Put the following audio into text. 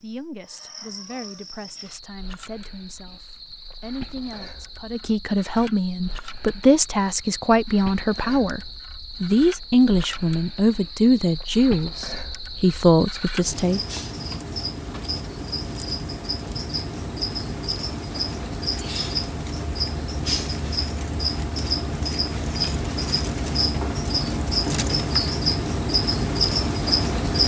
The youngest was very depressed this time and said to himself, "Anything else Puddocky could have helped me in, but this task is quite beyond her power." "These Englishwomen overdo their jewels," he thought with distaste.